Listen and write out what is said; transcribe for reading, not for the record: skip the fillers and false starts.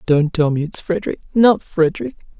Don't tell me it's Frederick. Not Frederick.